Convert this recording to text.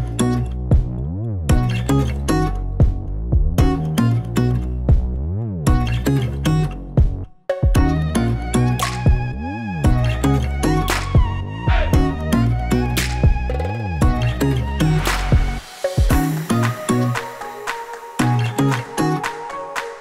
(no speech)